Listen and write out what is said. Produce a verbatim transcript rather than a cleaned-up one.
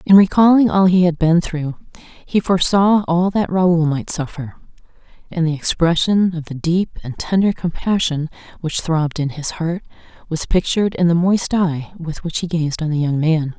In recalling all he had been through, he foresaw all that Raoul might suffer, and the expression of the deep and tender compassion which throbbed in his heart was pictured in the moist eye with which he gazed on the young man.